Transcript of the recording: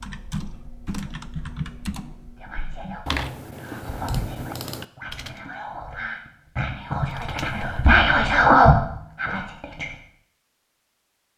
(no speech)